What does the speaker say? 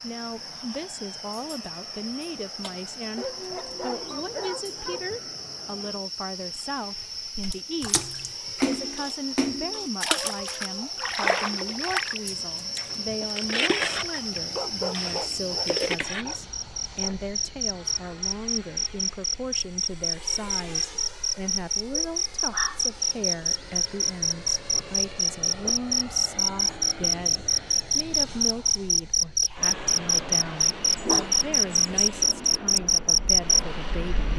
Now, this is all about the native mice and, what is it, Peter? A little farther south, in the east, is a cousin very much like him called the New York weasel. They are more slender than their silky cousins, and their tails are longer in proportion to their size and have little tufts of hair at the ends. White is a warm, soft bed made of milkweed or cat-tail down, the very nicest kind of a bed for the baby.